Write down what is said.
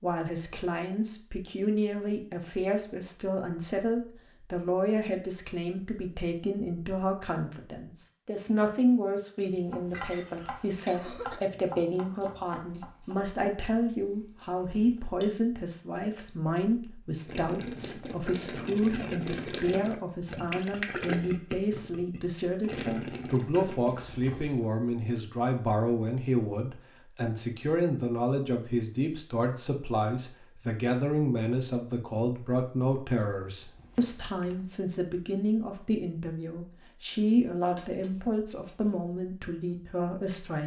While his client's pecuniary affairs were still unsettled, the lawyer had this claim to be taken into her confidence. "There's nothing worth reading in the paper," he said, after begging her pardon. "Must I tell you how he poisoned his wife's mind with doubts of his truth and despair of his honor when he basely deserted her?" To Blue Fox, sleeping warm in his dry burrow when he would, and secure in the knowledge of his deep-stored supplies, the gathering menace of the cold brought no terrors. This time since the beginning of the interview, she allowed the impulse of the moment to lead her astray.